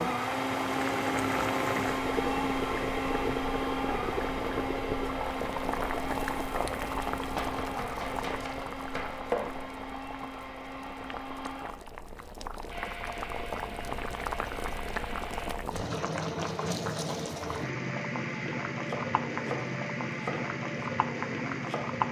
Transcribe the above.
(no speech)